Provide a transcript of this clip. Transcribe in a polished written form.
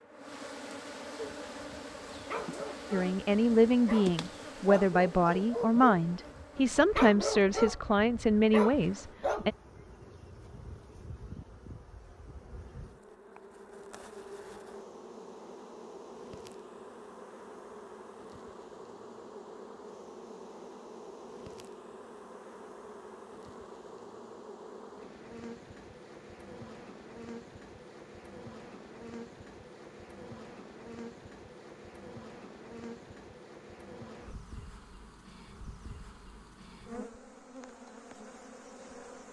During any living being, whether by body or mind, he sometimes serves his clients in many ways.